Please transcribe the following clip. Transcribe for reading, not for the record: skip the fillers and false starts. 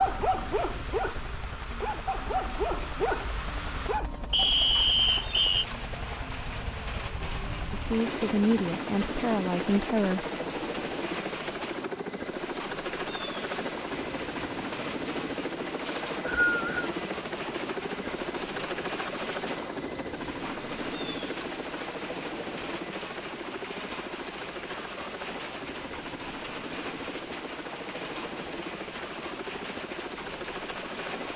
Seized with immediate and paralyzing terror.